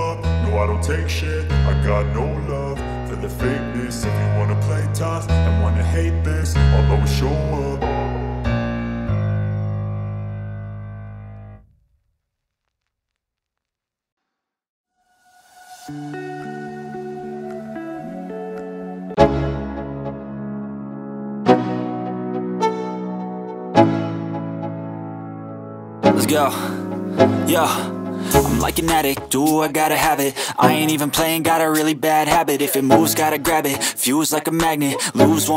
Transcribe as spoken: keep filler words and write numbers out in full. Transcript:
No, I don't take shit, I got no love for the fakeness. If you wanna play tough and wanna hate this, I'll always show up. Let's go, yo. I'm like an addict, do I gotta have it. I ain't even playing, got a really bad habit. If it moves, gotta grab it. Fuse like a magnet, lose one.